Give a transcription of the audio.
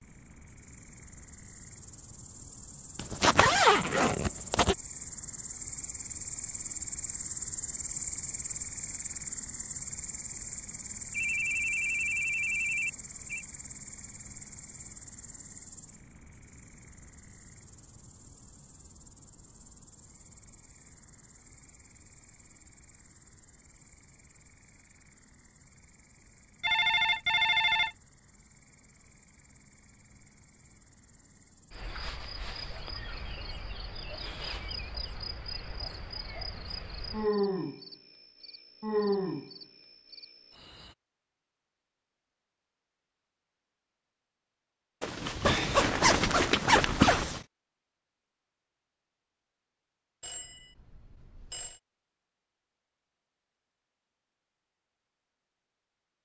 (no speech)